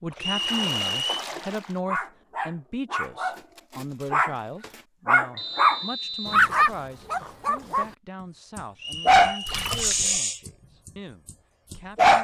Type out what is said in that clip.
Would Captain Nemo head up north and beach us on the British Isles? No. Much to my surprise, he flew back down south and returned to European shades. Noon, Captain